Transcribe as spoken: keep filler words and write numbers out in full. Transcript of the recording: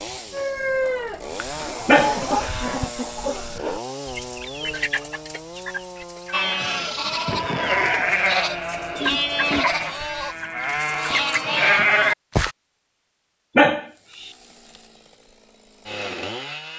(no speech)